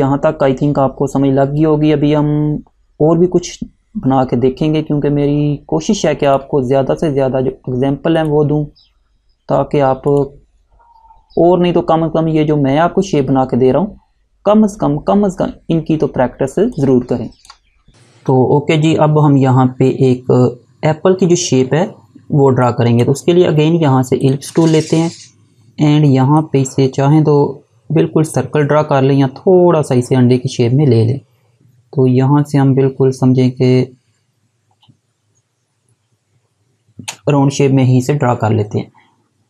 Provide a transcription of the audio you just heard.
यहाँ तक I think आपको समझ लग गई होगी। अभी हम और भी कुछ बना के देखेंगे, क्योंकि मेरी कोशिश है कि आपको ज़्यादा से ज़्यादा जो एग्जांपल हैं वो दूं, ताकि आप और नहीं तो कम से कम ये जो मैं आपको शेप बना के दे रहा हूँ कम से कम इनकी तो प्रैक्टिस ज़रूर करें। तो ओके जी, अब हम यहाँ पे एक एप्पल की जो शेप है वो ड्रा करेंगे। तो उसके लिए अगेन यहाँ से इलिप्स टूल लेते हैं एंड यहाँ पे इसे चाहें तो बिल्कुल सर्कल ड्रा कर लें या थोड़ा सा इसे अंडे की शेप में ले लें। तो यहाँ से हम बिल्कुल समझें कि राउंड शेप में ही इसे ड्रा कर लेते हैं।